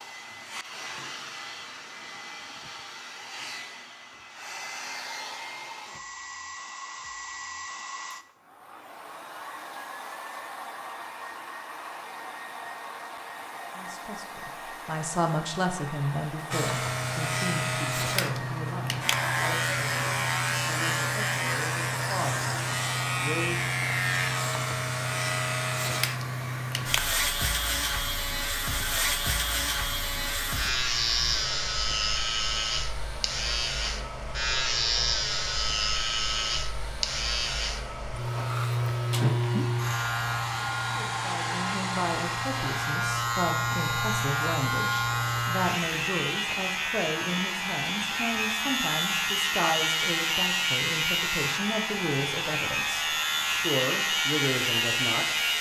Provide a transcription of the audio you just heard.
I saw much less of him than before. He seemed to be sure to be alone. By a copiousness of impressive language that made jewels of clay in his hands and sometimes disguised a doubtful interpretation of the rules of evidence. Sure, rigors and whatnot,